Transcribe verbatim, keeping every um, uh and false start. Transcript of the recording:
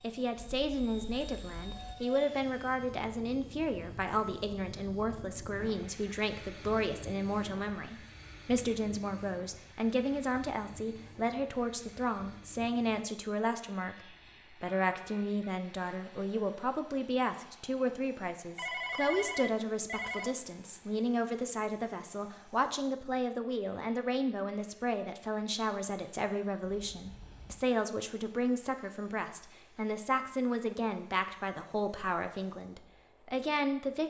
If he had stayed in his native land, he would have been regarded as an inferior by all the ignorant and worthless squireens who drank the glorious and immortal memory. Mister Dinsmore rose, and giving his arm to Elsie, led her towards the throng, saying in answer to her last remark, "Better act through me, then, daughter, or you will probably be asked two or three prices." Chloe stood at a respectful distance, leaning over the side of the vessel, watching the play of the wheel and the rainbow in the spray that fell in showers at its every revolution. The sails which were to bring succor from Brest, and the Saxon was again backed by the whole power of England. Again the victory